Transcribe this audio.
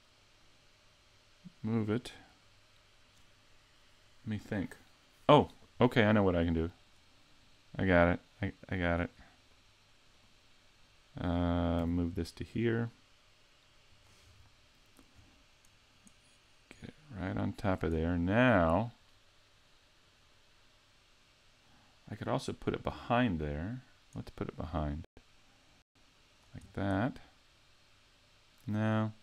Move it. Let me think. Oh, okay, I know what I can do. I got it. I got it. Move this to here. Get it right on top of there. Now, I could also put it behind there. Let's put it behind. Like that. No.